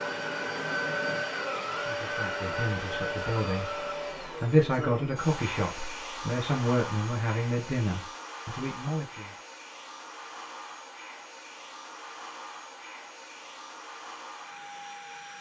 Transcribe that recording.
I just went to the hinge and shut the building, and this I got at a coffee shop, where some workmen were having their dinner, and to eat molecules.